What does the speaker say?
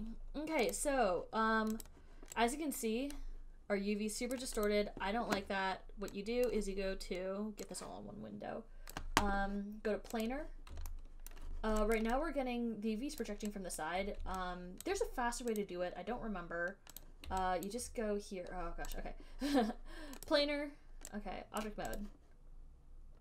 Okay, so as you can see, our UV is super distorted. I don't like that. What you do is you go to, get this all in one window, go to planar. Right now we're getting the UV's projecting from the side. There's a faster way to do it. I don't remember. You just go here. Oh gosh, okay. Planar. Okay, object mode.